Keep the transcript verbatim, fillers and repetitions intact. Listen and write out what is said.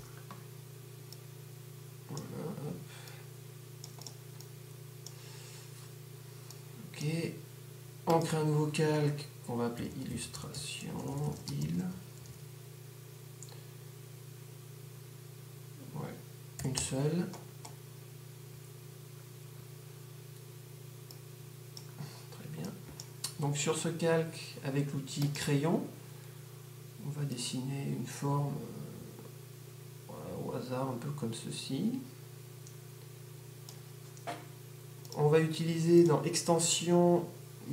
Voilà, ok. On crée un nouveau calque qu'on va appeler illustration. Il. Ouais, une seule. Très bien. Donc sur ce calque, avec l'outil crayon, on va dessiner une forme euh, voilà, au hasard, un peu comme ceci. On va utiliser dans extension